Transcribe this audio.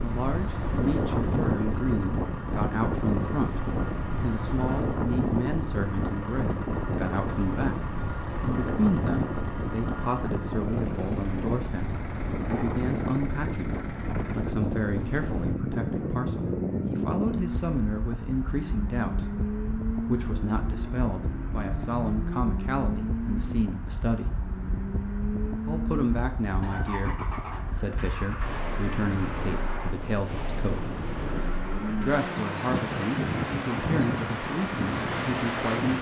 A large miniature fir in green got out from the front, and a small, neat manservant in gray got out from the back, and between them they deposited Sir Leopold on the doorstep, and began unpacking, like some very carefully protected parcel. He followed his summoner with increasing doubt, which was not dispelled by a solemn comicality in the scene of the study. "I'll put 'em back now, my dear," said Fisher, returning the case to the tails of his coat. "Dressed like harlequins, the appearance of a policeman would be quite